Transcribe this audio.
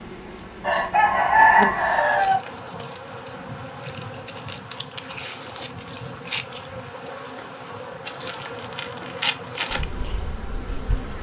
(no speech)